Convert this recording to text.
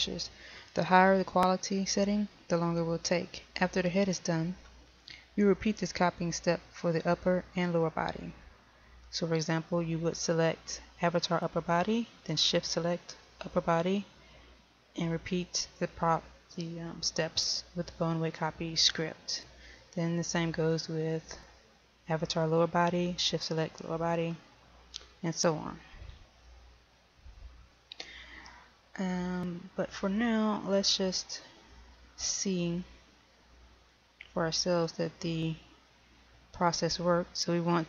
The higher the quality setting, the longer it will take. After the head is done, you repeat this copying step for the upper and lower body. So for example, you would select avatar upper body, then shift select upper body, and repeat the steps with the bone weight copy script. Then the same goes with avatar lower body, shift select lower body, and so on. But for now, let's just see for ourselves that the process worked. So we want